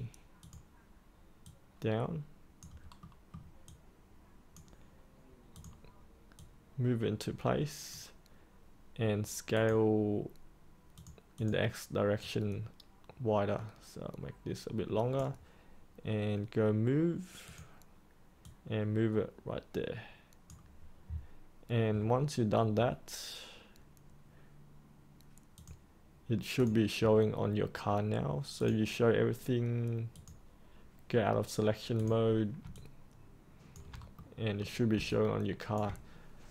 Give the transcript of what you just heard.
down, move into place, and scale in the X direction wider. So make this a bit longer and go move and move it right there. And once you've done that, it should be showing on your car now. So you show everything, get out of selection mode, and it should be showing on your car.